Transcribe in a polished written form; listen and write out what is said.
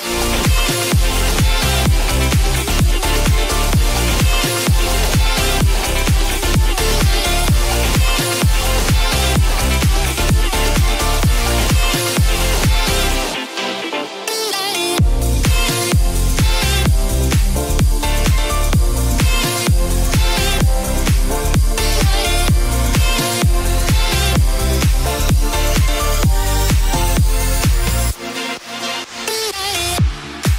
(no speech)